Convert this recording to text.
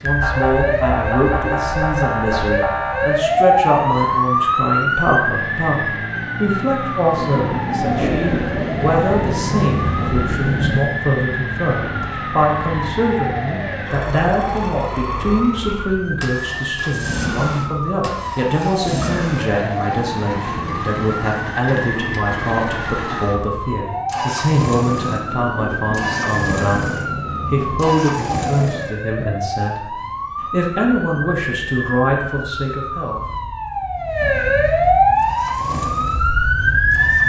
Once more, I awoke to the scenes of misery, and stretched out my arms, crying, "Papa, papa!" "Reflect also," said she, "whether the same conclusion's not further confirmed, by considering that there cannot be two supreme goods distinct one from the other." Yet there was a grandeur in my desolation that would have elevated my heart but for the fear. The same moment I found my father's arm around me, he folded me close to him and said, "If anyone wishes to ride for the sake of health,